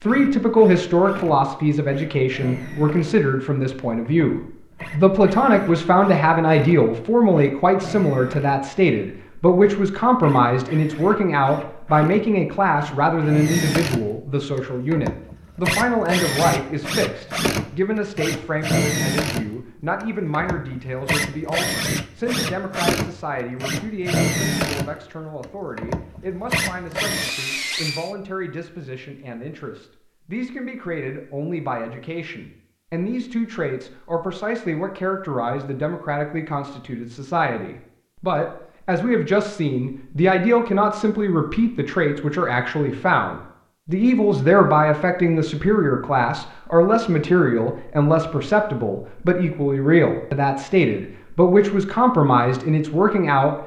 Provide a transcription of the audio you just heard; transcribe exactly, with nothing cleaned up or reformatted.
Three typical historic philosophies of education were considered from this point of view. The Platonic was found to have an ideal formally quite similar to that stated, but which was compromised in its working out by making a class rather than an individual the social unit. The final end of life is fixed. Given the state frankly intended view, not even minor details are to be altered. Since a democratic society repudiates the principle of external authority, it must find a substitute in voluntary disposition and interest. These can be created only by education. And these two traits are precisely what characterize the democratically constituted society. But, as we have just seen, the ideal cannot simply repeat the traits which are actually found. The evils thereby affecting the superior class are less material and less perceptible, but equally real, that stated, but which was compromised in its working out